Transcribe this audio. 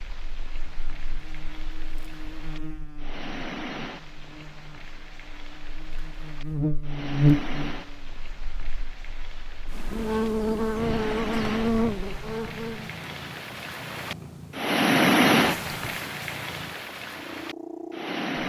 (no speech)